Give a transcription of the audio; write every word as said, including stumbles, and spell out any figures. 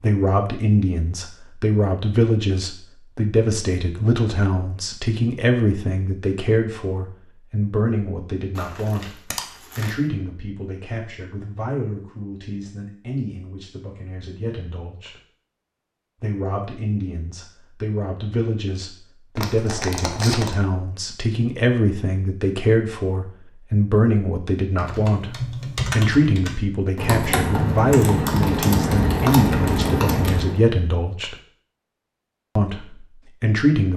They robbed Indians. They robbed villages. They devastated little towns, taking everything that they cared for and burning what they did not want, and treating the people they captured with viler cruelties than any in which the buccaneers had yet indulged. They robbed Indians. They robbed villages. They devastated little towns, taking everything that they cared for and burning what they did not want, and treating the people they captured with viler cruelties than any in which the buccaneers had yet indulged. And treating